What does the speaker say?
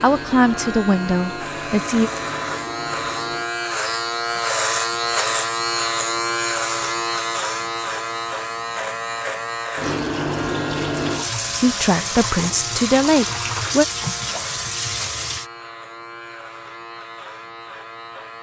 I would climb to the window and see to track the prints to the lake.